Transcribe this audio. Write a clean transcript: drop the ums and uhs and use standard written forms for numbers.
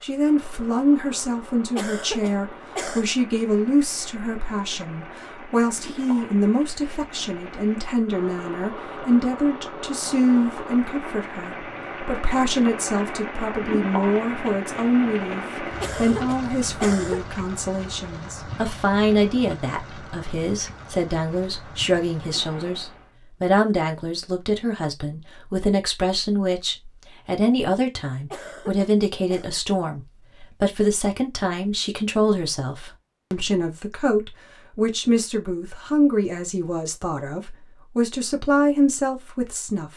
She then flung herself into her chair, where she gave a loose to her passion, whilst he, in the most affectionate and tender manner, endeavoured to soothe and comfort her. But passion itself did probably more for its own relief than all his friendly consolations. "A fine idea, that, of his," said Danglars, shrugging his shoulders. Madame Danglars looked at her husband with an expression which, at any other time, would have indicated a storm, but for the second time she controlled herself. Of the coat, which Mr. Booth, hungry as he was, thought of, was to supply himself with snuff.